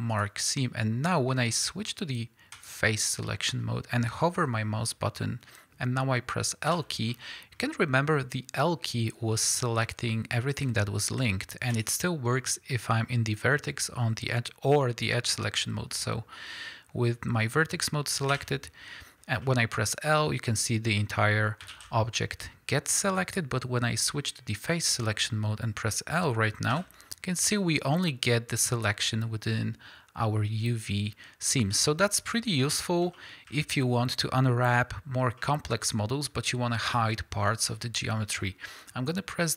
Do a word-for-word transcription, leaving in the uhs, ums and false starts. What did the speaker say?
mark seam. And now when I switch to the face selection mode and hover my mouse button, and now I press L key, you can remember the L key was selecting everything that was linked, and it still works if I'm in the vertex on the edge or the edge selection mode. So with my vertex mode selected, and when I press L, you can see the entire object gets selected. But when I switch to the face selection mode and press L right now, you can see we only get the selection within our U V seams. So that's pretty useful if you want to unwrap more complex models, but you want to hide parts of the geometry. I'm going to press